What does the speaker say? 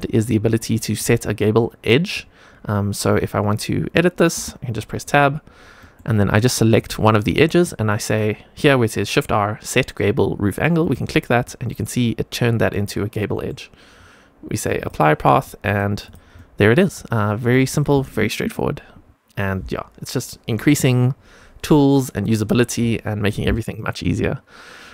is the ability to set a gable edge. So if I want to edit this, I can just press tab, and then I just select one of the edges, and I say here where it says Shift R, set gable roof angle, we can click that, and you can see it turned that into a gable edge. We say apply path, and there it is. Very simple, very straightforward. And yeah, it's just increasing tools and usability and making everything much easier.